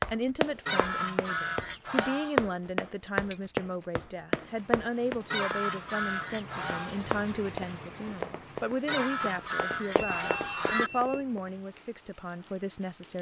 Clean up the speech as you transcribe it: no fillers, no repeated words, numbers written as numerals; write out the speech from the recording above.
an intimate friend and neighbour, who being in London at the time of Mr. Mowbray's death, had been unable to obey the summons sent to him in time to attend the funeral. But within a week after he arrived, and the following morning was fixed upon for this necessary